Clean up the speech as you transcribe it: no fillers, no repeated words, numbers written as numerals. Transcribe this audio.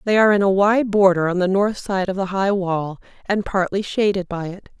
They are in a wide border on the north side of the high wall and partly shaded by it.